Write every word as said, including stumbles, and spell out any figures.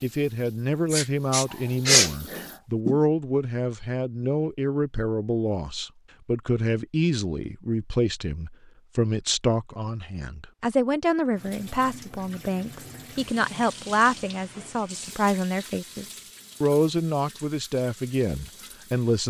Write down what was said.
If it had never let him out any more, the world would have had no irreparable loss, but could have easily replaced him from its stock on hand. As they went down the river and passed people on the banks, he could not help laughing as he saw the surprise on their faces. Rose and knocked with his staff again, and listened